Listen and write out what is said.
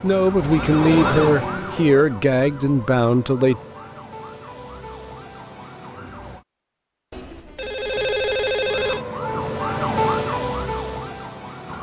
No, but we can leave her here, gagged and bound till they...